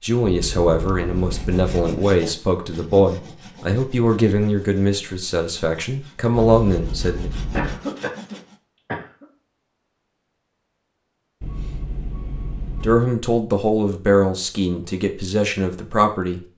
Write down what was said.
Julius, however, in a most benevolent way, spoke to the boy. "I hope you are giving your good mistress satisfaction. Come along then," said he. Durham told the whole of Beryl's scheme to get possession of the property,